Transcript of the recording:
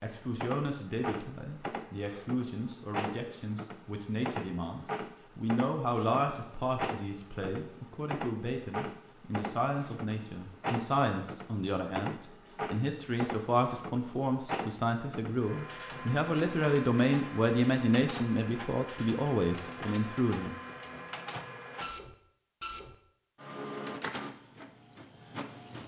Exclusiones debitae, the exclusions or rejections which nature demands, we know how large a part these play, according to Bacon, in the science of nature. In science, on the other hand, in history so far as it conforms to scientific rule, we have a literary domain where the imagination may be thought to be always an intruder.